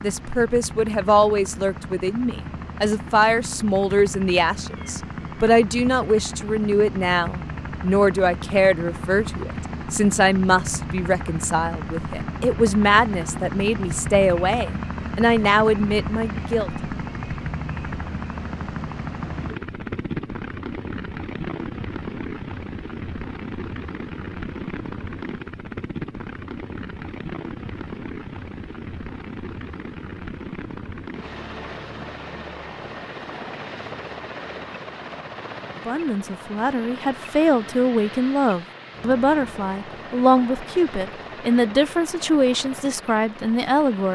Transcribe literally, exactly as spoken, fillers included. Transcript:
This purpose would have always lurked within me, as a fire smolders in the ashes, but I do not wish to renew it now, nor do I care to refer to it, since I must be reconciled with him. It was madness that made me stay away, and I now admit my guilt. Abundance of flattery had failed to awaken love of a butterfly, along with Cupid, in the different situations described in the allegory.